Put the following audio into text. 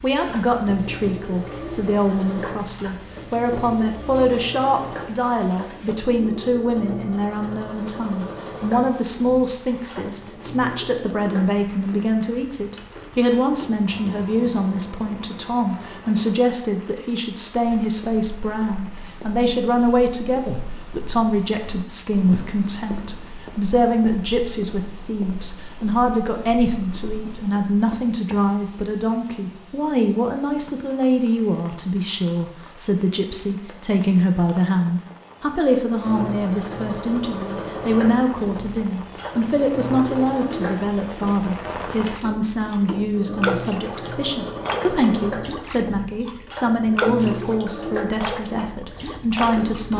"We haven't got no treacle," said the old woman crossly, whereupon there followed a sharp dialogue between the two women in their unknown tongue, and one of the small sphinxes snatched at the bread and bacon and began to eat it. She had once mentioned her views on this point to Tom, and suggested that he should stain his face brown, and they should run away together, but Tom rejected the scheme with contempt, observing that gypsies were thieves, and hardly got anything to eat, and had nothing to drive but a donkey. "Why, what a nice little lady you are, to be sure," said the gypsy, taking her by the hand. Happily for the harmony of this first interview, they were now called to dinner, and Philip was not allowed to develop farther his unsound views on the subject of fishing. "Oh, thank you," said Maggie, summoning all her force for a desperate effort, and trying to smile